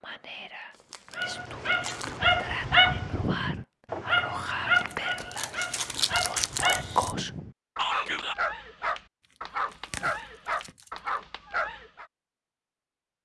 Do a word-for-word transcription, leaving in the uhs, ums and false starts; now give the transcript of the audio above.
manera es tuya. Trata de probar arrojar perlas a los puercos.